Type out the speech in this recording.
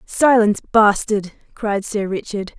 "Silence, bastard!" cried Sir Richard.